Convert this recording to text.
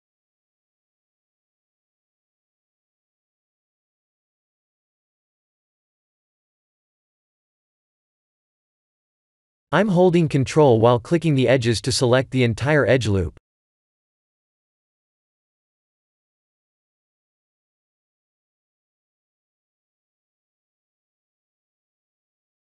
I'm holding Ctrl while clicking the edges to select the entire edge loop.